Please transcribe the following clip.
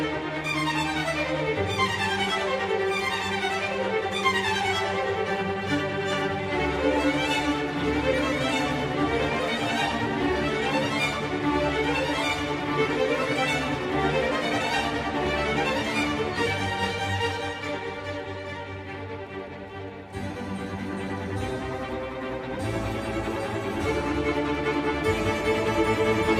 (no speech)